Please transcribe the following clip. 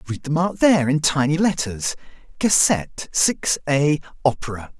Read the mark there in tiny letters. Cassette 6A Opera.